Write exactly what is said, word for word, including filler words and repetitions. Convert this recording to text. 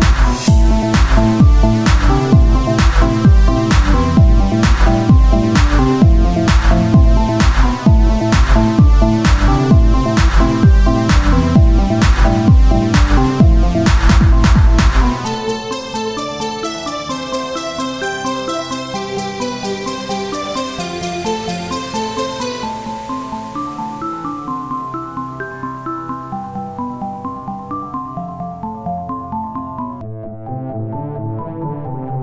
(no speech)